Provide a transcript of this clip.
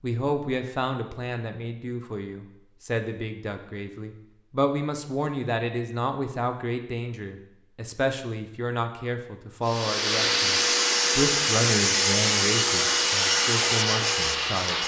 "We hope we have found a plan that may do for you," said the big duck gravely. "But we must warn you that it is not without great danger, especially if you are not careful to follow our directions." Swift runners ran races, and skillful marksmen shot at